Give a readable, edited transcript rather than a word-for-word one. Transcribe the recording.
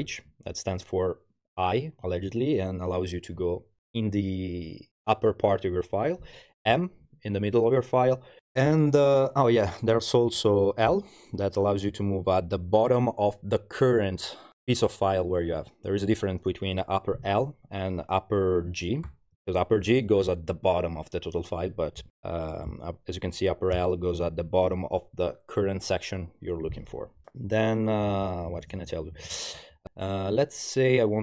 that stands for I, allegedly, and allows you to go in the upper part of your file, M in the middle of your file, and oh yeah, there's also L that allows you to move at the bottom of the current piece of file where you have. There is a difference between upper L and upper G, because upper G goes at the bottom of the total file, but as you can see, upper L goes at the bottom of the current section you're looking for. Then what can I tell you? Let's say I want